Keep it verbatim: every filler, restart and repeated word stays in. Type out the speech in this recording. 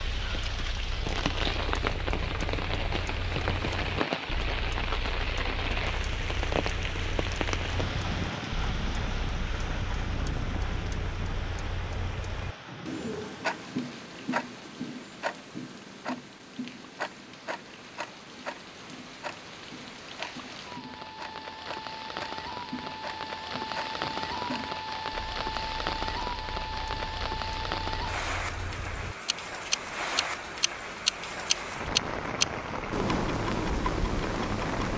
(no speech)